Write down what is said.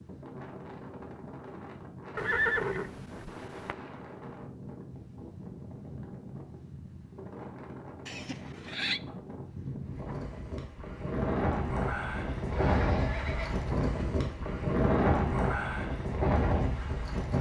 (no speech)